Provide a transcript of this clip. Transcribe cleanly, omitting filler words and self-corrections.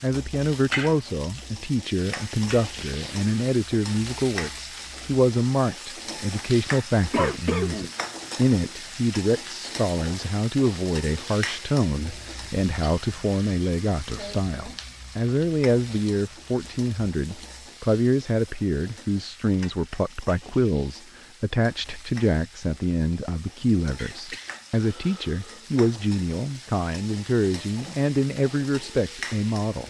As a piano virtuoso, a teacher, a conductor, and an editor of musical works, he was a marked educational factor in music. In it, he directs scholars how to avoid a harsh tone and how to form a legato style. As early as the year 1400, claviers had appeared whose strings were plucked by quills, attached to jacks at the end of the key levers. As a teacher, he was genial, kind, encouraging, and in every respect a model.